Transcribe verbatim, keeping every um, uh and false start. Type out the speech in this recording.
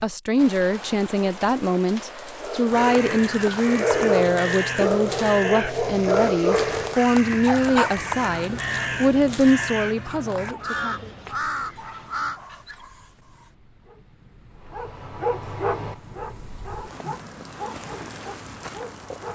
a stranger chancing at that moment to ride into the rude square of which the Hotel Rough and Ready formed merely a side, would have been sorely puzzled to comprehend.